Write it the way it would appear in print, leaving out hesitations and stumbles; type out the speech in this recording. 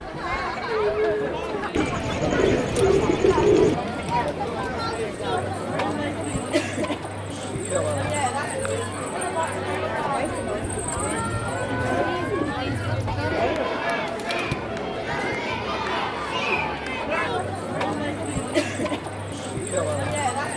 (no speech)